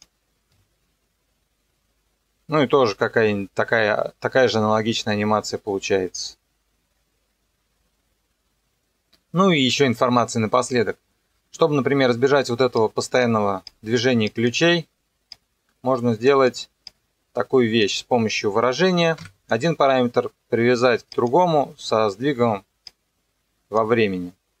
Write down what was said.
Ну и тоже какая-нибудь такая же аналогичная анимация получается. Ну и еще информация напоследок. Чтобы, например, избежать вот этого постоянного движения ключей, можно сделать такую вещь с помощью выражения. Один параметр привязать к другому со сдвигом во времени.